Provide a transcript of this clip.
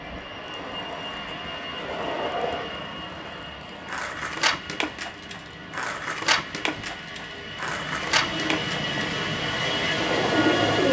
(no speech)